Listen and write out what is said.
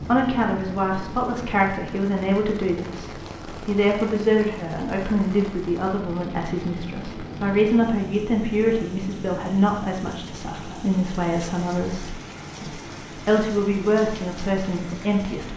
On account of his wife's spotless character he was unable to do this. He therefore deserted her and openly lived with the other woman as his mistress. By reason of her youth and purity, Mrs. Bell had not as much to suffer in this way as some others. Elsie would be worse than a person with the emptiest